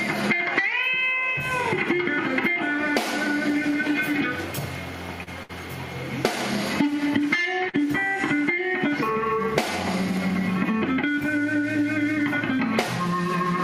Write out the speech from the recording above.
(no speech)